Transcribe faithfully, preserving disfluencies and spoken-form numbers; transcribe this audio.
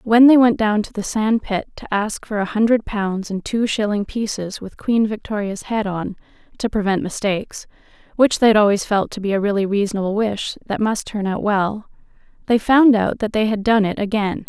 When they went down to the sand pit to ask for a hundred pounds and two shilling pieces with Queen Victoria's head on, to prevent mistakes, which they'd always felt to be a really reasonable wish that must turn out well, they found out that they had done it again,